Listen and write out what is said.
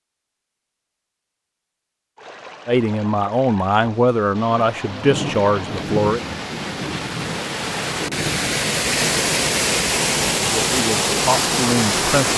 Debating in my own mind whether or not I should discharge the Flurry. He was Pop Balloon's principal.